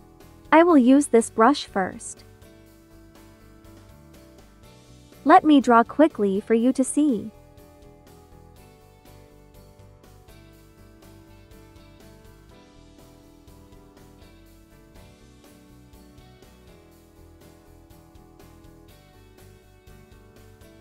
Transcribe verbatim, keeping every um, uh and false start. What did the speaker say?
I will use this brush first. Let me draw quickly for you to see.